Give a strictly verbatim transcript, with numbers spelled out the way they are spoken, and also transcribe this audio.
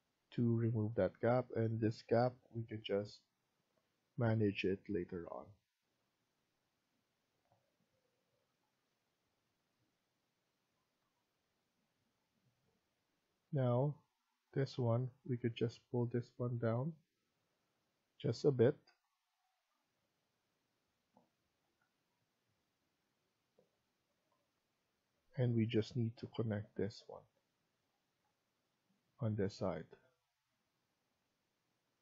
to remove that gap, and this gap we can just manage it later on. Now this one, we could just pull this one down just a bit. And we just need to connect this one on this side.